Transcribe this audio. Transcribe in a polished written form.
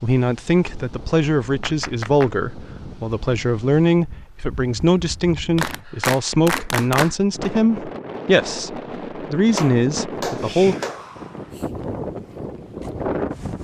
We not think that the pleasure of riches is vulgar, while the pleasure of learning, if it brings no distinction, is all smoke and nonsense to him? Yes. The reason is that the whole